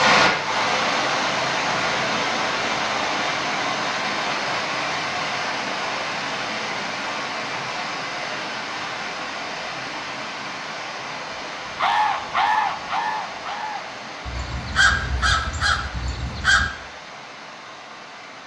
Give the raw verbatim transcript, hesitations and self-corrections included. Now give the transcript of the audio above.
(no speech)